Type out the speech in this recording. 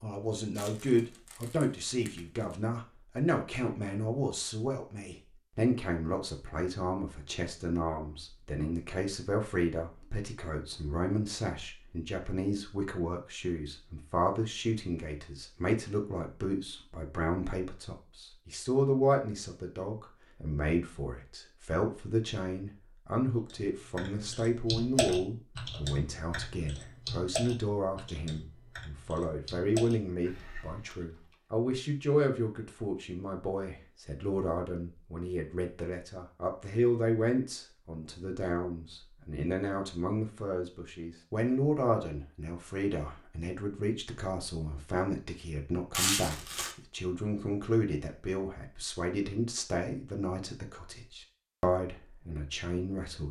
I wasn't no good, I don't deceive you, governor, and no count man I was, so help me. Then came lots of plate armour for chest and arms. Then in the case of Elfrida, petticoats and Roman sash and Japanese wickerwork shoes and father's shooting gaiters made to look like boots by brown paper tops. He saw the whiteness of the dog and made for it, felt for the chain, unhooked it from the staple in the wall and went out again, closing the door after him and followed very willingly by True. I wish you joy of your good fortune, my boy, said Lord Arden when he had read the letter. Up the hill they went, on to the downs, and in and out among the furze bushes. When Lord Arden and Elfrida and Edward reached the castle and found that Dickie had not come back, the children concluded that Bill had persuaded him to stay the night at the cottage. He died, and a chain rattled.